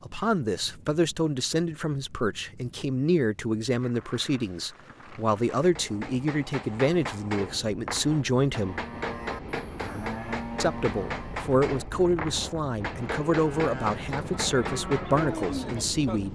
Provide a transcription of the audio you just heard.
Upon this, Featherstone descended from his perch and came near to examine the proceedings, while the other two, eager to take advantage of the new excitement, soon joined him. Acceptable, for it was coated with slime and covered over about half its surface with barnacles and seaweed.